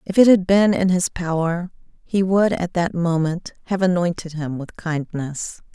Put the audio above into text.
If it had been in his power, he would at that moment have anointed him with kindness